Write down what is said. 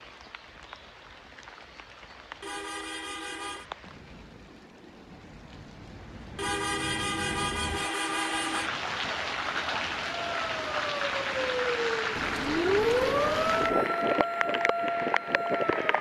(no speech)